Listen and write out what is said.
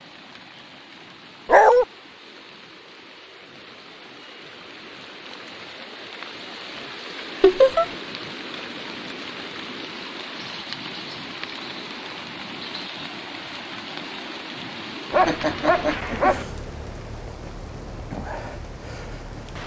(no speech)